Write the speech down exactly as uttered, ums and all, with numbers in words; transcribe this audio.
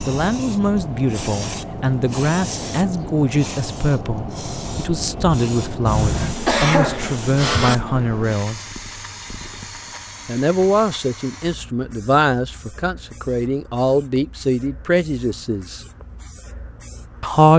The land was most beautiful, and the grass as gorgeous as purple. It was studded with flowers, and was traversed by honey rills. There never was such an instrument devised for consecrating all deep-seated prejudices. Hard